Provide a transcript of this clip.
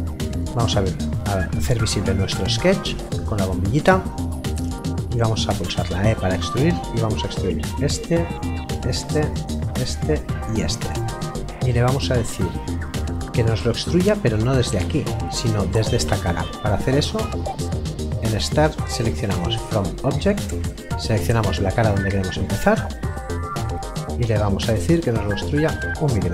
Vamos a hacer visible nuestro sketch con la bombillita y vamos a pulsar la E para extruir y vamos a extruir este y este. Y le vamos a decir que nos lo extruya, pero no desde aquí, sino desde esta cara. Para hacer eso, en Start seleccionamos From Object, seleccionamos la cara donde queremos empezar y le vamos a decir que nos lo extruya 1 milímetro.